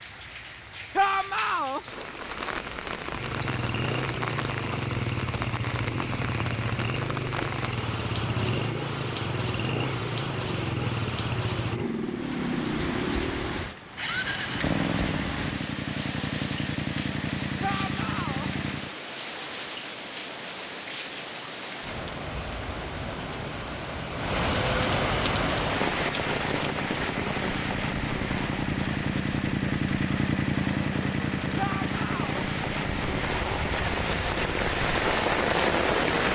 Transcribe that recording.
Come on!